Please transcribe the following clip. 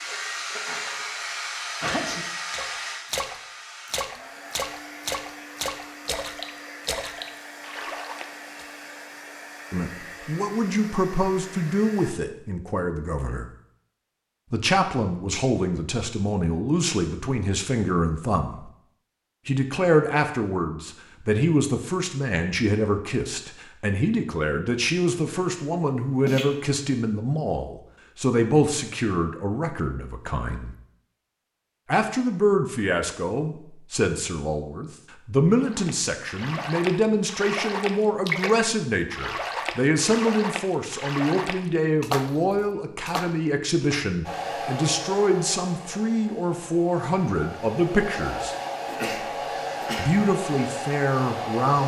What would you propose to do with it? Inquired the governor. The chaplain was holding the testimonial loosely between his finger and thumb. He declared afterwards that he was the first man she had ever kissed, and he declared that she was the first woman who had ever kissed him in the mall, so they both secured a record of a kind. After the bird fiasco, said Sir Lulworth, the militant section made a demonstration of a more aggressive nature. They assembled in force on the opening day of the Royal Academy exhibition and destroyed some 300 or 400 of the pictures. Beautifully fair, round